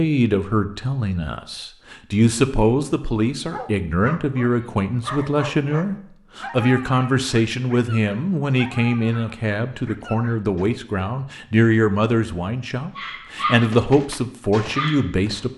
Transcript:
afraid of her telling us. Do you suppose the police are ignorant of your acquaintance with Lacheneur? Of your conversation with him when he came in a cab to the corner of the waste ground near your mother's wine shop? And of the hopes of fortune you based upon